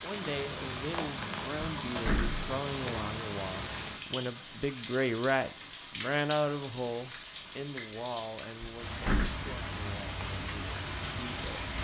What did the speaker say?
One day, a little brown beetle was crawling along the wall when a big gray rat ran out of a hole in the wall and was